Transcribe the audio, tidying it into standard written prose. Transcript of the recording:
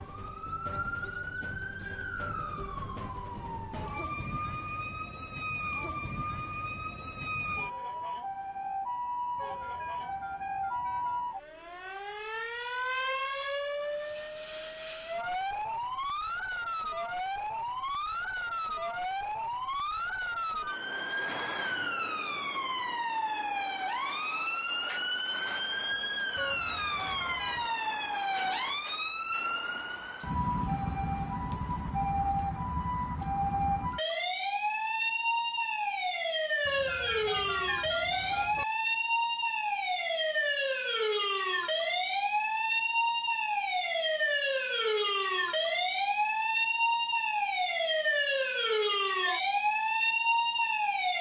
(no speech)